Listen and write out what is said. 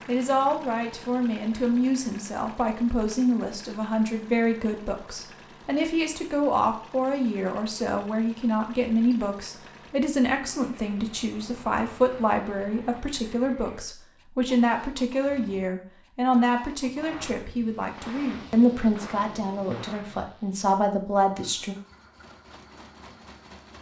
It is all right for a man to amuse himself by composing a list of 100 very good books, and if he is to go off for a year or so where he cannot get many books, it is an excellent thing to choose a 5-foot library of particular books which in that particular year and on that particular trip he would like to read. Then the prince got down and looked at her foot, and saw by the blood that streamed